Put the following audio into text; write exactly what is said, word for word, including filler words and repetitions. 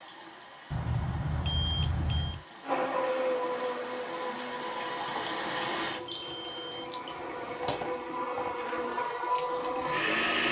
(no speech)